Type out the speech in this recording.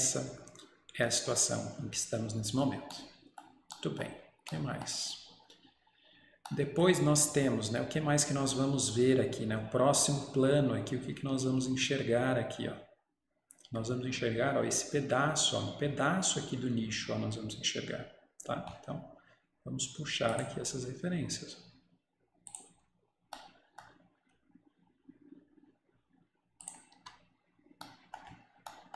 Essa é a situação em que estamos nesse momento. Muito bem, o que mais? Depois nós temos, o que mais que nós vamos ver aqui, o próximo plano aqui, o que nós vamos enxergar aqui, ó. Nós vamos enxergar, esse pedaço, um pedaço aqui do nicho, nós vamos enxergar, tá? Então, vamos puxar aqui essas referências.